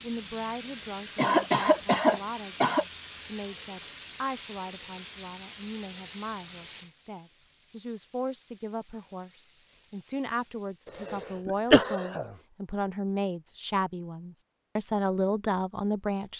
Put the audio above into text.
When the bride had drunk the maid's enchilada again, the maid said, "I shall ride upon Falada, and you may have my horse instead." So she was forced to give up her horse, and soon afterwards to take off her royal clothes and put on her maid's shabby ones. There sat a little dove on the branch